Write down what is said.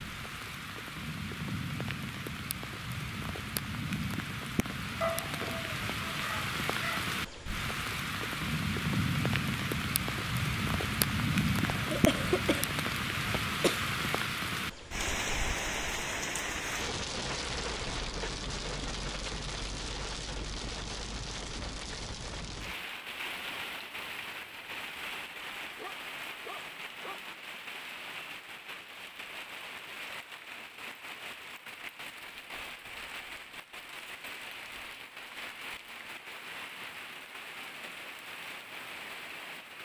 (no speech)